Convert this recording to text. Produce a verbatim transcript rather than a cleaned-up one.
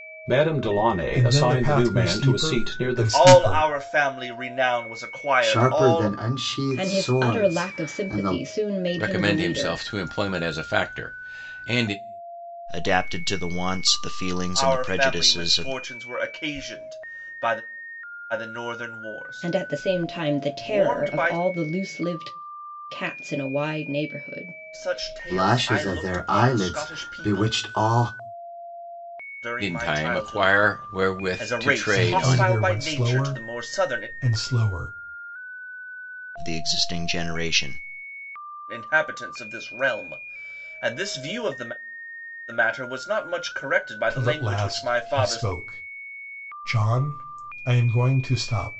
Madame Delaunay assigned the new man to a seat near the... All our family renown was acquired. Sharper all... than unsheathed and his swords. Utter lack of sympathy soon made recommend him himself to employment as a factor, and... It... adapted to the wants, the feelings, and our the prejudices of... Our family misfortunes were occasioned by the, by the Northern Wars. And at the same time the terror of by... all the loose-lived cats in a wide neighborhood. Such lashes of their eyelids bewitched all... in time acquire wherewith to race, trade on by nature to the more southern and slower the existing generation inhabitants of this realm, and this view of the, ma the matter was not much corrected by the language which my father spoke. John, I am going to stop.